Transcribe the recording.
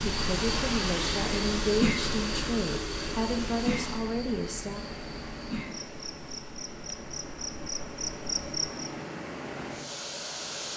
recruited the militia and engaged in trade, having brothers already established.